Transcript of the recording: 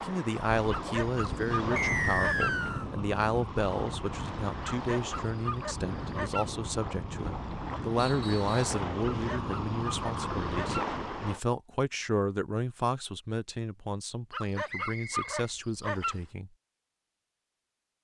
The Isle of Kila is very rich and powerful, and the Isle of Bells, which is about 2 days' journey in extent, is also subject to it. The latter realized that a war leader had many responsibilities, and he felt quite sure that Running Fox was meditating upon some plan for bringing success to his undertaking.